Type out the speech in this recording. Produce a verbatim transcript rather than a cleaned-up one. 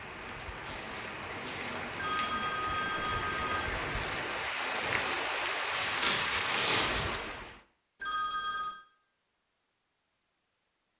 (no speech)